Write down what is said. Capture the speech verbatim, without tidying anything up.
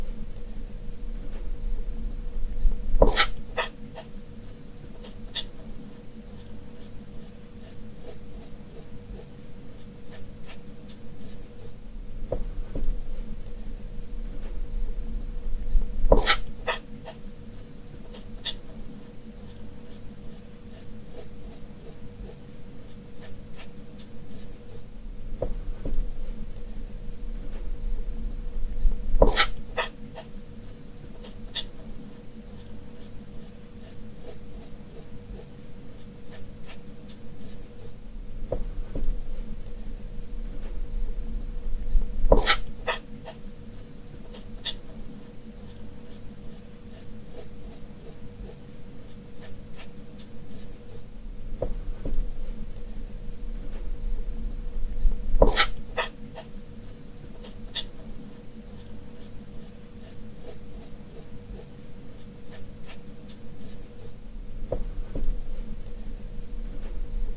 (no speech)